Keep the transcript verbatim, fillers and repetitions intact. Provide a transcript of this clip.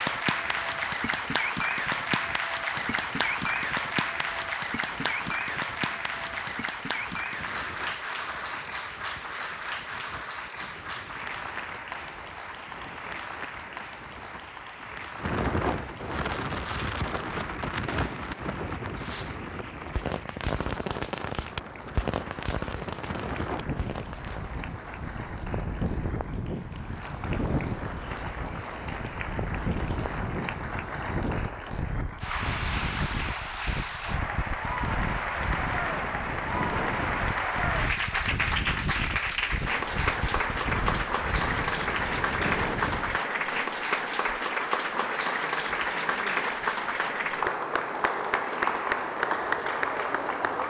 (no speech)